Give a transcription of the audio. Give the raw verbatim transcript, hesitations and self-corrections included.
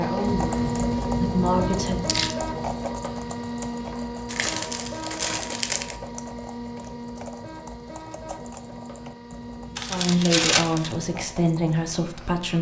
Mit Margaret had Fine Lady Aunt was extending her soft patronage.